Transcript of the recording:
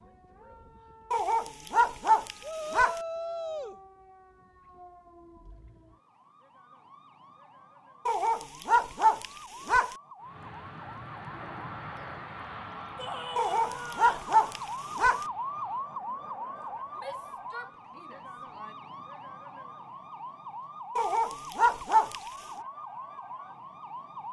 (no speech)